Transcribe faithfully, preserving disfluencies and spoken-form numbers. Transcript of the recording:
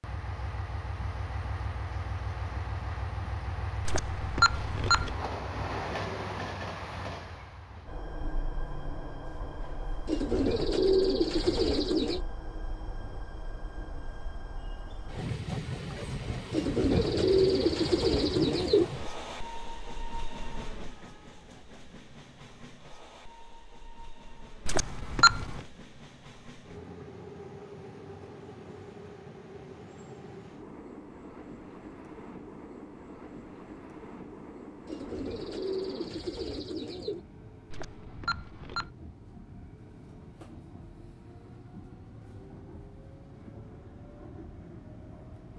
(no speech)